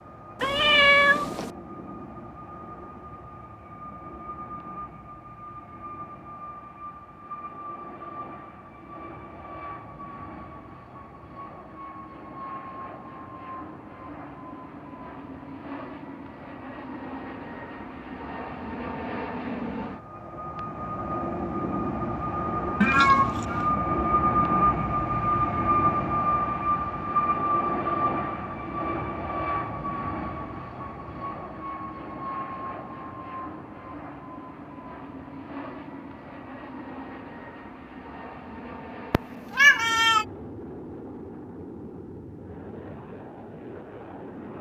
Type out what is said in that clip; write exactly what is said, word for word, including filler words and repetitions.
(no speech)